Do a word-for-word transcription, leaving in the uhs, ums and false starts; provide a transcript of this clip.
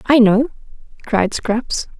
"I know," cried Scraps.